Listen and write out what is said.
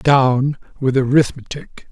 down with arithmetic.